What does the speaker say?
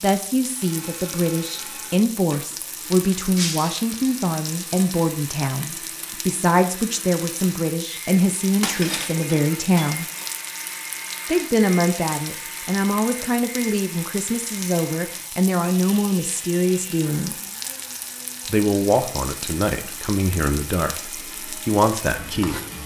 Thus you see that the British, in force, were between Washington's army and Bordentown, besides which there were some British and Hessian troops in the very town. They've been a month at it, and I'm always kind of relieved when Christmas is over and there are no more mysterious doings. They will walk on it tonight, coming here in the dark. He wants that key.